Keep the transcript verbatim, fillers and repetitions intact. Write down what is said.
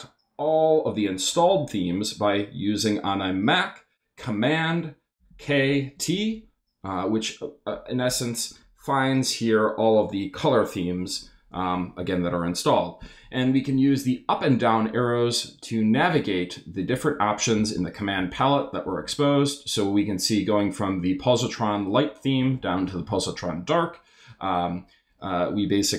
all of the installed themes by using on a Mac Command K T, uh, which uh, in essence finds here all of the color themes, um, again, that are installed. And we can use the up and down arrows to navigate the different options in the command palette that were exposed. So we can see going from the Positron light theme down to the Positron dark. Um, uh, we basically